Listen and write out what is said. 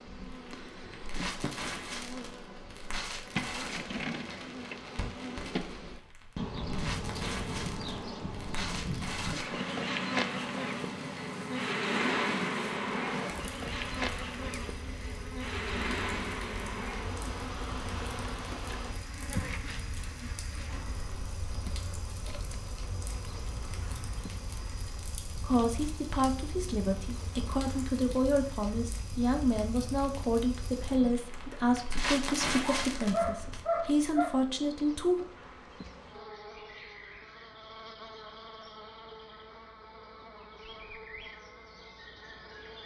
Because his departure of his liberty, according to the royal promise, the young man was now called into the palace and asked to take the stick of the princesses. He is unfortunate in two.